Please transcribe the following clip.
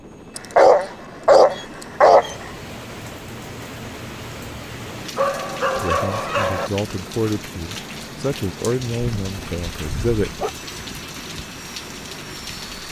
Weapons of exalted fortitude, such as ordinary men fail to exhibit.